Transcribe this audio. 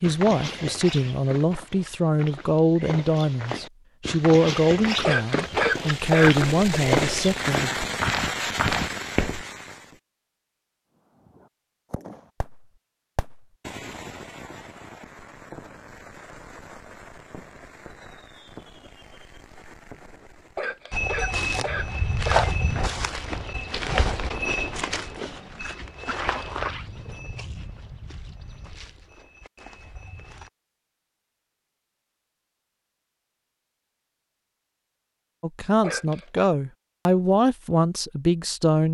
His wife was sitting on a lofty throne of gold and diamonds. She wore a golden crown and carried in one hand a sceptre. Thou canst not go. Thy wife wants a big stone